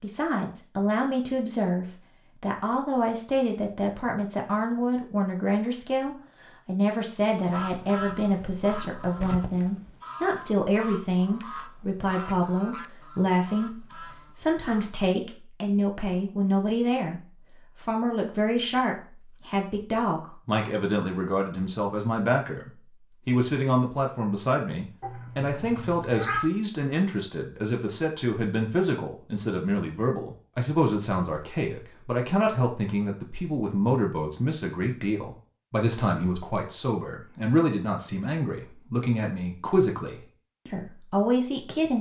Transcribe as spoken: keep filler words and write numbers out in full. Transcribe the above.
Besides, allow me to observe, that although I stated that the apartments at Arnwood were on a grander scale, I never said that I had ever been a possessor of one of them." "Not steal everything," replied Pablo, laughing. "Sometimes take, and no pay when nobody there. Farmer look very sharp. Have big dog." Mike evidently regarded himself as my backer. He was sitting on the platform beside me, and I think felt as pleased and interested as if the set-to had been physical instead of merely verbal. I suppose it sounds archaic, but I cannot help thinking that the people with motorboats miss a great deal. By this time he was quite sober, and really did not seem angry, looking at me quizzically. "Always eat kittens."